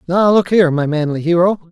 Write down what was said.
Ah, look here, my manly hero.